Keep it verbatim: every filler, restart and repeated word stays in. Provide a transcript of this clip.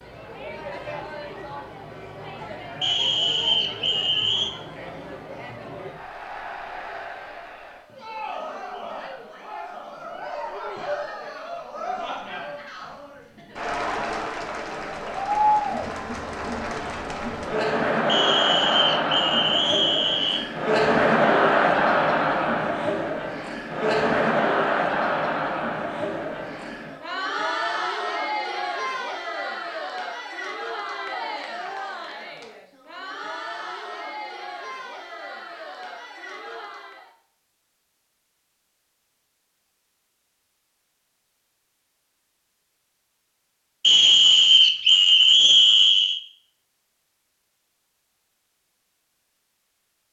(no speech)